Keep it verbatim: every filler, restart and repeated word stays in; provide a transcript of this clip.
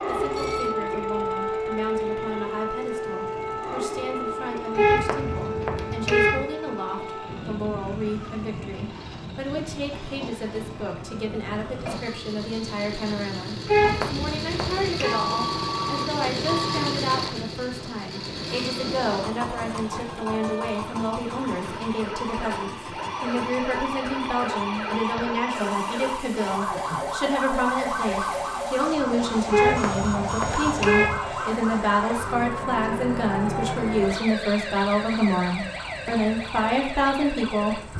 The simple figure of a woman, mounted upon a high pedestal, which stands in front of a huge temple, and she is holding aloft the laurel wreath of victory. But it would take pages of this book to give an adequate description of the entire panorama. This morning I'm tired of it all, as though I just found it out for the first time. Ages ago, an uprising took the land away from wealthy owners and gave it to the peasants. And the group representing Belgium, it is only natural that Edith Cavil should have a prominent place. The only allusion to Germany in the book painting is in the battle-scarred flags and guns which were used in the first Battle of Ohimar. More than five thousand people